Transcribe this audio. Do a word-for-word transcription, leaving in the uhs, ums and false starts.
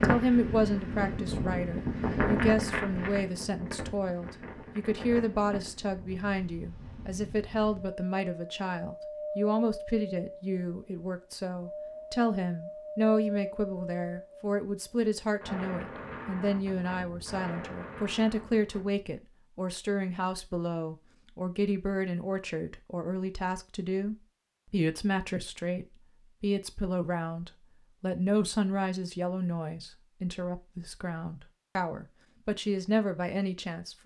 Tell him it wasn't a practiced writer. You guessed from the way the sentence toiled. You could hear the bodice tug behind you, as if it held but the might of a child. You almost pitied it, you, it worked so. Tell him, no, you may quibble there, for it would split his heart to know it, and then you and I were silenter, for Chanticleer to wake it, or stirring house below, or giddy bird in orchard, or early task to do? Be its mattress straight, be its pillow round, let no sunrise's yellow noise interrupt this ground. Hour, but she is never by any chance